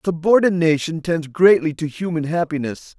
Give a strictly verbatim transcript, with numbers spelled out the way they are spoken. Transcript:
Subordination tends greatly to human happiness.